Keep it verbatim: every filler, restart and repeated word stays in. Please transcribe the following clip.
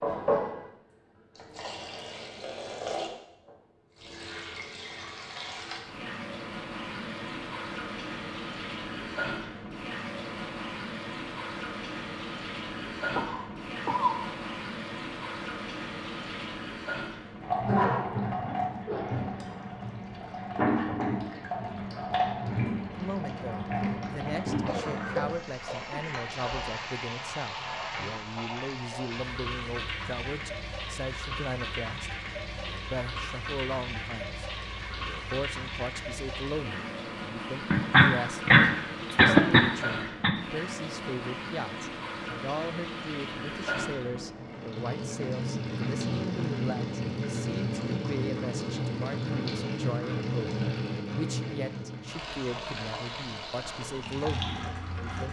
Like some animal double deck within itself. Well, you lazy, lumbering old cowards, sighed the line of grass. Better shuffle along behind us. The horse and cart is ate alone. You think you asked me to stay in the train, Percy's favorite yacht, and all her three British sailors, with white sails, glistening blue lights, seemed to convey a message to Marguerite of joy and hope, which yet she feared could never be. Watch be safe alone. You think